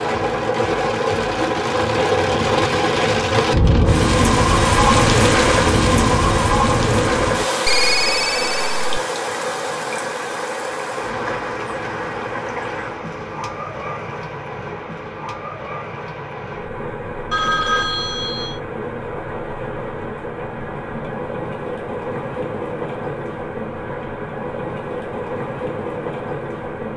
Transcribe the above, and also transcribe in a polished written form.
(no speech)